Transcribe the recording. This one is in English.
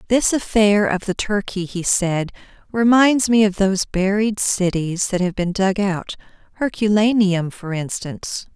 "This affair of the turkey," he said, "reminds me of those buried cities that have been dug out, Herculaneum, for instance."